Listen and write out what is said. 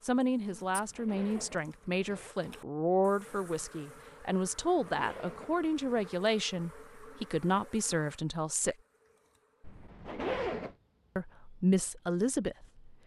Summoning his last remaining strength, Major Flint roared for whiskey and was told that, according to regulation, he could not be served until 6. Miss Elizabeth,